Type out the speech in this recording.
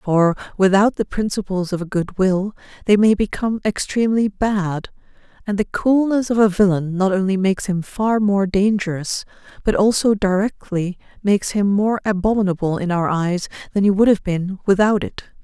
For without the principles of a good will, they may become extremely bad, and the coolness of a villain not only makes him far more dangerous, but also directly makes him more abominable in our eyes than he would have been without it.